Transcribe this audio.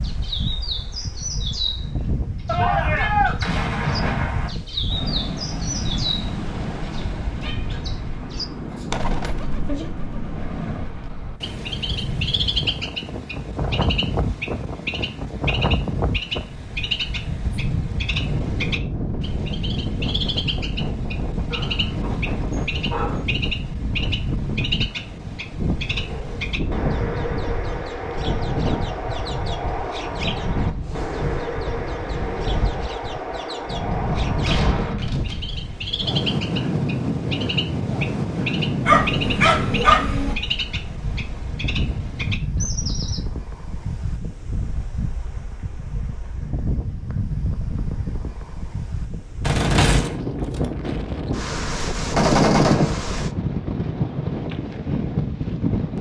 (no speech)